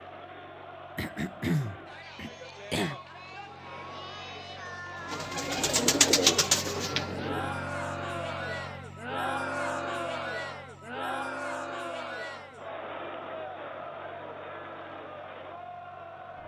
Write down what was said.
(no speech)